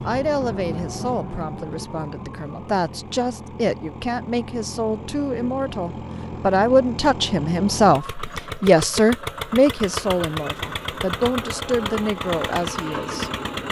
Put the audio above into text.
I'd elevate his soul, promptly responded the colonel. That's just it. You can't make his soul too immortal. But I wouldn't touch him himself. Yes, sir, make his soul immortal, but don't disturb the Negro as he is.